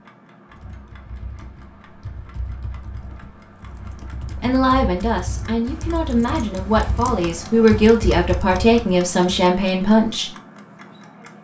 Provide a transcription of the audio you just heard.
enlivened us, and you cannot imagine of what follies we were guilty after partaking of some champagne punch.